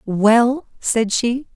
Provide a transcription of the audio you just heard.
"Well," said she,